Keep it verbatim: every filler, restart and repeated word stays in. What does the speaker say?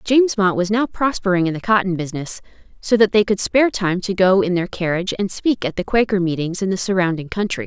James Mott was now prospering in the cotton business, so that they could spare time to go in their carriage and speak at the Quaker meetings in the surrounding country.